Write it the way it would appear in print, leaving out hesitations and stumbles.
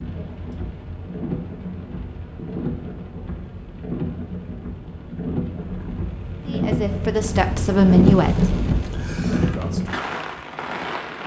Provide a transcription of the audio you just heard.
As if for the steps of a minuet. Awesome.